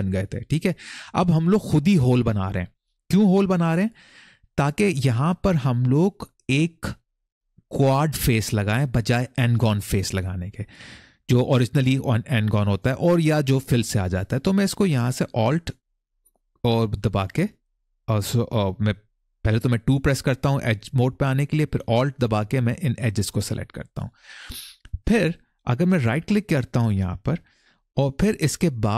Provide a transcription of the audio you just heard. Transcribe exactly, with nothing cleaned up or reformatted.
बन गए थे, ठीक है। अब हम लोग खुद ही होल बना रहे हैं। क्यों होल बना रहे हैं? ताकि यहां पर हम लोग एक क्वाड फेस लगाएं बजाय एनगॉन फेस लगाने के, जो ओरिजिनली एनगॉन होता है और या जो फिल से आ जाता है। तो मैं इसको यहां से ऑल्ट और दबा के और, और मैं पहले तो मैं टू प्रेस करता हूं एज मोड पे आने के लिए, फिर ऑल्ट दबा के मैं इन एजेस को सेलेक्ट करता हूं। फिर अगर मैं राइट क्लिक करता हूं यहां पर और फिर इसके बाद